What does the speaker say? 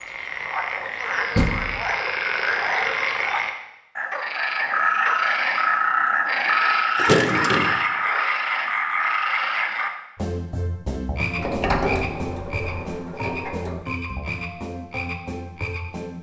(no speech)